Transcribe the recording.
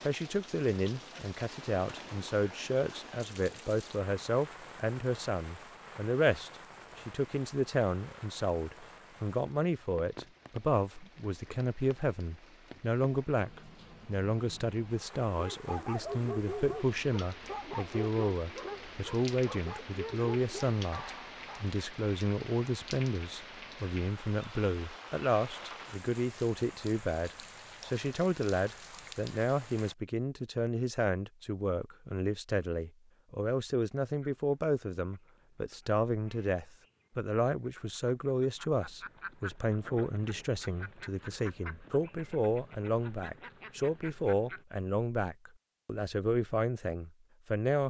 So she took the linen and cut it out and sewed shirts out of it both for herself and her son, and the rest she took into the town and sold, and got money for it. Above was the canopy of heaven, no longer black, no longer studded with stars or glistening with the fitful shimmer of the aurora, but all radiant with the glorious sunlight, and disclosing all the splendours of the infinite blue. At last the goody thought it too bad, so she told the lad that now he must begin to turn his hand to work and live steadily, or else there was nothing before both of them but starving to death. But the light which was so glorious to us was painful and distressing to the Kosekin. Short before and long back, short before and long back. That's a very fine thing, for now